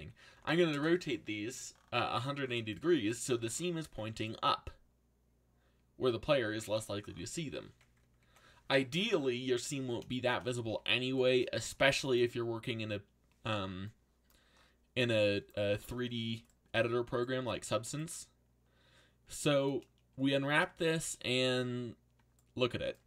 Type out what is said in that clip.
I'm going to rotate these 180 degrees so the seam is pointing up, where the player is less likely to see them. Ideally, your seam won't be that visible anyway, especially if you're working in a 3D editor program like Substance. So we unwrap this and look at it.